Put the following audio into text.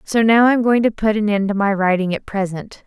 So now I'm going to put an end to my writing at present.